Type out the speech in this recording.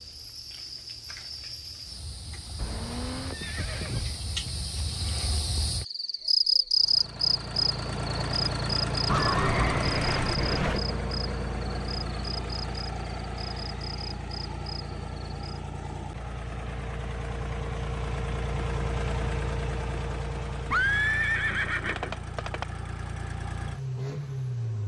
(no speech)